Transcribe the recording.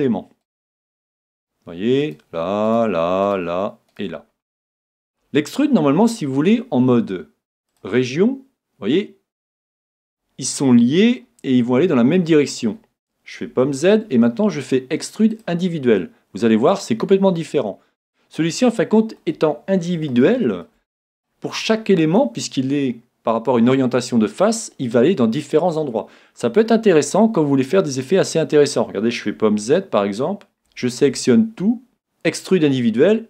Vous voyez, là, là, là et là. L'extrude, normalement, si vous voulez, en mode région, vous voyez, ils sont liés et ils vont aller dans la même direction. Je fais pomme Z et maintenant je fais extrude individuel. Vous allez voir, c'est complètement différent. Celui-ci, en fin de compte, étant individuel, pour chaque élément, puisqu'il est par rapport à une orientation de face, il va aller dans différents endroits. Ça peut être intéressant quand vous voulez faire des effets assez intéressants. Regardez, je fais pomme Z par exemple, je sélectionne tout, extrude individuel,